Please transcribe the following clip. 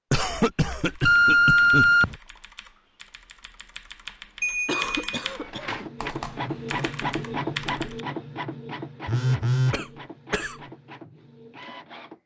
(no speech)